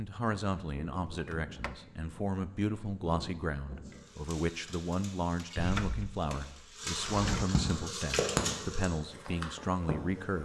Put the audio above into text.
horizontally in opposite directions and form a beautiful glossy ground over which the one large down-looking flower is swung from a simple stem, the petals being strongly recurved.